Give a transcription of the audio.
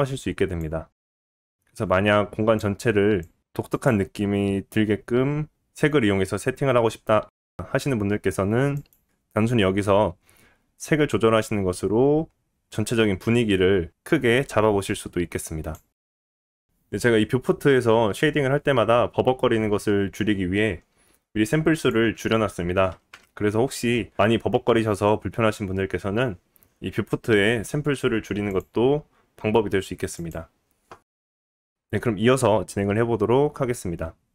하실 수 있게 됩니다. 그래서 만약 공간 전체를 독특한 느낌이 들게끔 색을 이용해서 세팅을 하고 싶다 하시는 분들께서는 단순히 여기서 색을 조절하시는 것으로 전체적인 분위기를 크게 잡아보실 수도 있겠습니다. 제가 이 뷰포트에서 쉐이딩을 할 때마다 버벅거리는 것을 줄이기 위해 미리 샘플 수를 줄여놨습니다. 그래서 혹시 많이 버벅거리셔서 불편하신 분들께서는 이 뷰포트의 샘플 수를 줄이는 것도 방법이 될 수 있겠습니다. 네, 그럼 이어서 진행을 해보도록 하겠습니다.